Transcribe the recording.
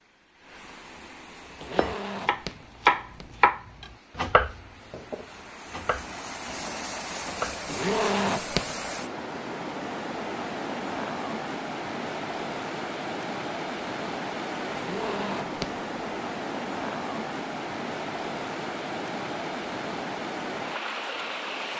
(no speech)